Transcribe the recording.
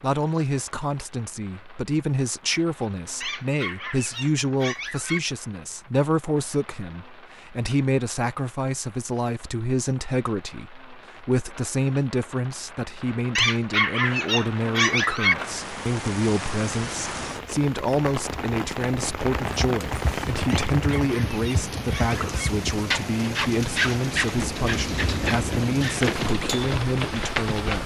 Not only his constancy, but even his cheerfulness, nay, his usual facetiousness, never forsook him, and he made a sacrifice of his life to his integrity, with the same indifference that he maintained in any ordinary occurrence. The real presence seemed almost in a transport of joy, and he tenderly embraced the faggots which were to be the instruments of his punishment, as the means of procuring him eternal rest.